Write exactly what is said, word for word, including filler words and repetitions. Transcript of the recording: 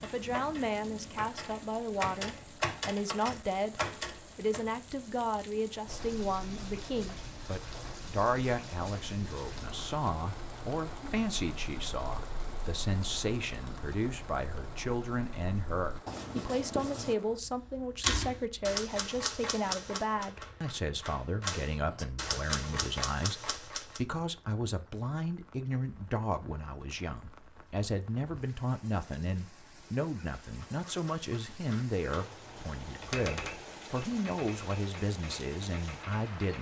If a drowned man is cast up by the water, and is not dead, it is an act of God readjusting one of the king. But Darya Alexandrovna saw, or fancied she saw, the sensation produced by her children and her. He placed on the table something which the secretary had just taken out of the bag. Says father, getting up and glaring with his eyes, because I was a blind, ignorant dog when I was young, as had never been taught nothing, and knowed nothing, not so much as him there, pointing to Crib, for he knows what his business is, and I didn't.